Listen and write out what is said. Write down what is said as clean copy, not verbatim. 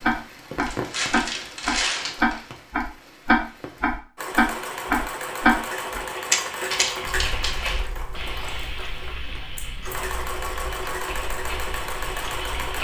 (no speech)